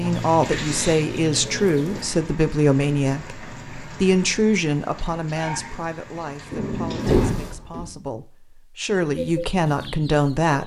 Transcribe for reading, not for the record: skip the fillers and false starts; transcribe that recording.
"All that you say is true," said the bibliomaniac. "The intrusion upon a man's private life that politics makes possible. Surely you cannot condone that."